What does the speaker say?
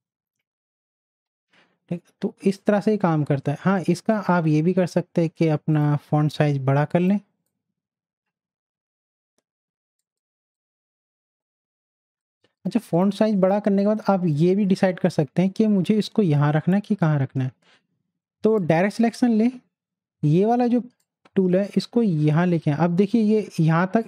ठीक, तो इस तरह से ही काम करता है। हाँ, इसका आप ये भी कर सकते हैं कि अपना फ़ॉन्ट साइज़ बड़ा कर लें। अच्छा, फ़ॉन्ट साइज़ बड़ा करने के बाद आप ये भी डिसाइड कर सकते हैं कि मुझे इसको यहाँ रखना है कि कहाँ रखना है। तो डायरेक्ट सिलेक्शन लें, ये वाला जो टूल है इसको यहाँ लेके आएं। अब देखिए ये यहाँ तक